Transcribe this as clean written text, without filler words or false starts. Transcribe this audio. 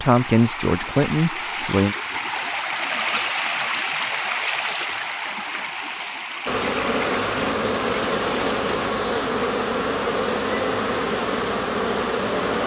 Tompkins, George Clinton, William...